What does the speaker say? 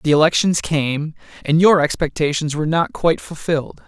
The elections came, and your expectations were not quite fulfilled.